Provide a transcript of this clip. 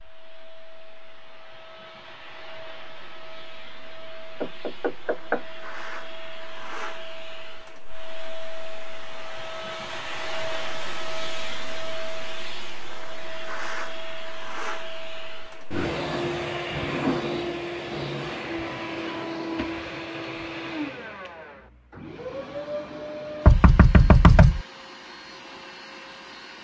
(no speech)